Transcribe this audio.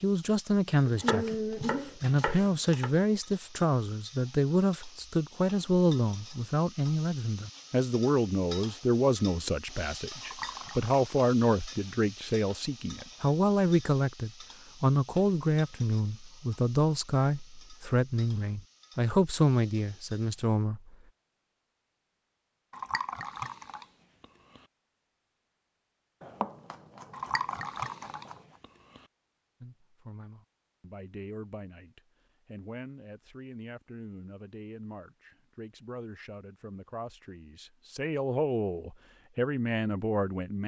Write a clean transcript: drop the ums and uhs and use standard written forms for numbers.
He was dressed in a canvas jacket, and a pair of such very stiff trousers that they would have stood quite as well alone, without any legs in them. As the world knows, there was no such passage. But how far north did Drake sail seeking it? How well I recollect it! On a cold grey afternoon, with a dull sky, threatening rain. "I hope so, my dear," said Mr. Omer. For my mouth. By day or by night, and when, at 3 p.m. of a day in March, Drake's brothers shouted from the cross trees, "Sail ho!" every man aboard went